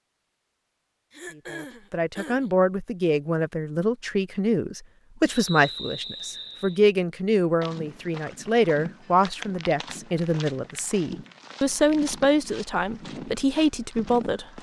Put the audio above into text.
people, but I took on board with the gig one of their little tree canoes, which was my foolishness, for gig and canoe were only 3 nights later washed from the decks into the middle of the sea. He was so indisposed at the time that he hated to be bothered.